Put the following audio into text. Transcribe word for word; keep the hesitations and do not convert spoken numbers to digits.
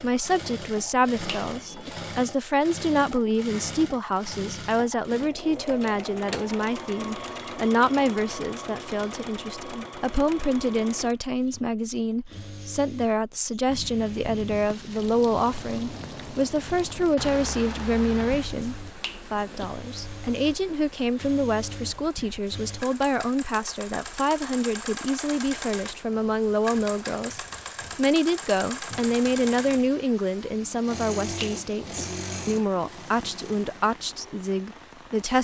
My subject was Sabbath bells. As the Friends do not believe in steeple houses, I was at liberty to imagine that it was my theme, and not my verses, that failed to interest him. A poem printed in Sartain's Magazine, sent there at the suggestion of the editor of The Lowell Offering, was the first for which I received remuneration, five dollars. An agent who came from the West for school teachers was told by our own pastor that five hundred could easily be furnished from among Lowell mill girls. Many did go, and they made another New England in some of our western states. Numeral acht und achtzig, the